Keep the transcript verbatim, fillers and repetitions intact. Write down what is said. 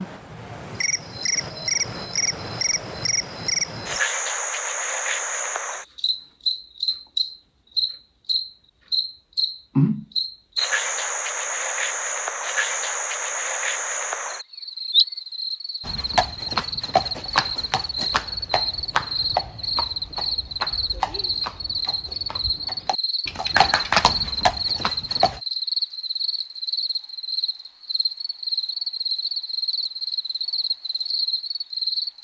(no speech)